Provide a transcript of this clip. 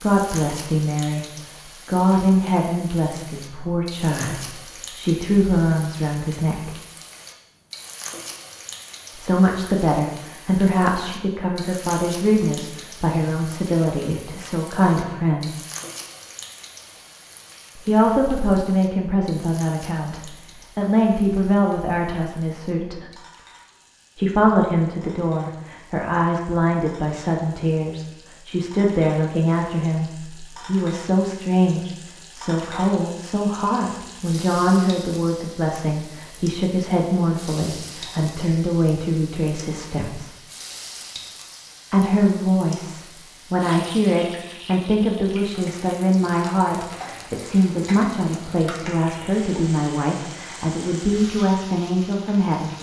God bless thee, Mary. God in heaven bless this poor child. She threw her arms round his neck. So much the better, and perhaps she could cover her father's rudeness by her own civility to so kind a friend. He also proposed to make him presents on that account. At length he prevailed with Artas in his suit. She followed him to the door, her eyes blinded by sudden tears. She stood there looking after him. He was so strange, so cold, so hot. When John heard the words of blessing, he shook his head mournfully and turned away to retrace his steps. And her voice, when I hear it and think of the wishes that are in my heart, it seems as much out of place to ask her to be my wife as it would be to ask an angel from heaven.